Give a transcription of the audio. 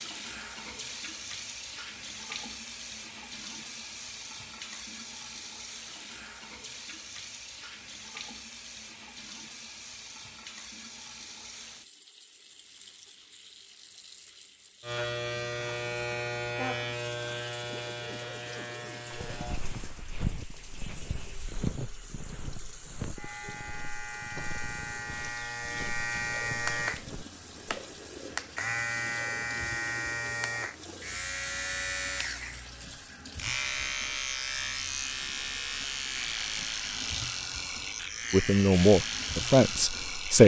With him no more. Offense. Say